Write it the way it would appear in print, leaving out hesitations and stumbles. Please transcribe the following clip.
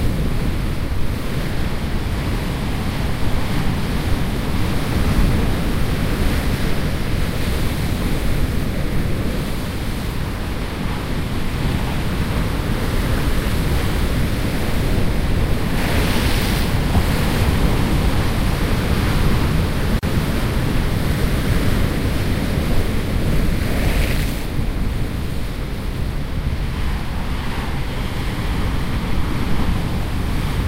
(no speech)